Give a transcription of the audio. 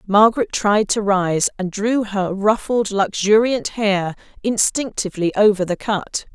Margaret tried to rise and drew her ruffled, luxuriant hair instinctively over the cut.